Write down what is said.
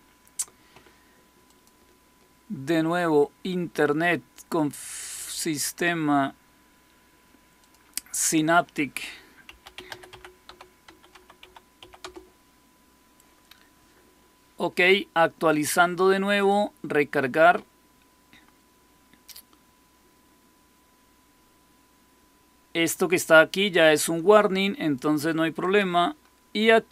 De nuevo, internet con sistema Synaptic. Ok, actualizando de nuevo, recargar. Esto que está aquí ya es un warning, entonces no hay problema. Y aquí